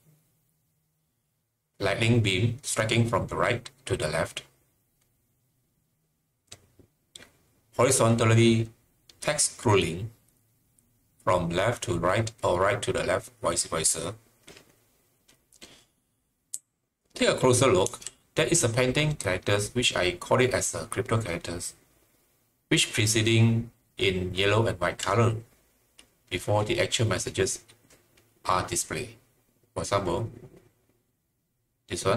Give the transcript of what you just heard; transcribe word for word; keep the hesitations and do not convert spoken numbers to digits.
Lightning beam striking from the right to the left. Horizontally, text scrolling from left to right or right to the left, vice versa. Take a closer look. There is a painting characters which I call it as a crypto characters, which preceding in yellow and white color before the actual messages are displayed. For example, this one.